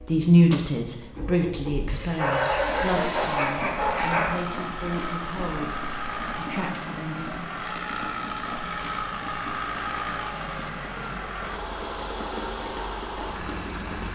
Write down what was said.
These nudities, brutally exposed, blood-stained, and places burnt with holes, attracted envy.